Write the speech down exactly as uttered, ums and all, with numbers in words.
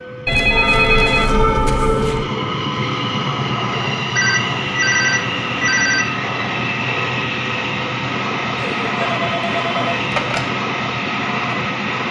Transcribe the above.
(no speech)